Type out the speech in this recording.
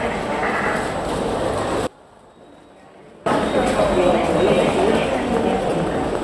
(no speech)